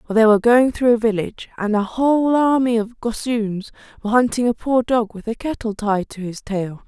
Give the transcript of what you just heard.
Well, they were going through a village, and a whole army of gossoons were hunting a poor dog with a kettle tied to his tail.